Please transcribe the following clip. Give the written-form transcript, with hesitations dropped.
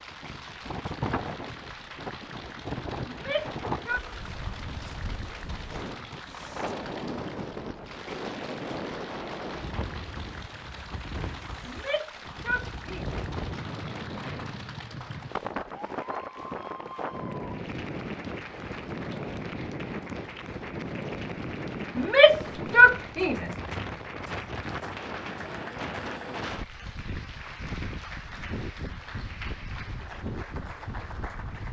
(no speech)